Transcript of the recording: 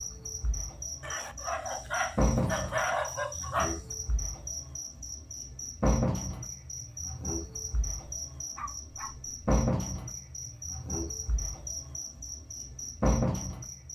(no speech)